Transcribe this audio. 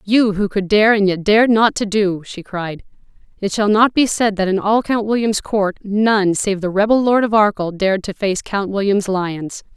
"You who could dare and yet dared not to do," she cried. "It shall not be said that in all Count William's court none save the rebel Lord of Arkle dared to face Count William's lions."